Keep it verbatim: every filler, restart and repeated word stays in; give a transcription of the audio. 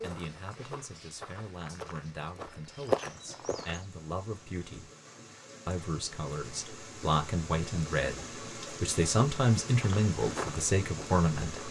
and the inhabitants of this fair land were endowed with intelligence and the love of beauty. Diverse colors, black and white and red, which they sometimes intermingled for the sake of ornament,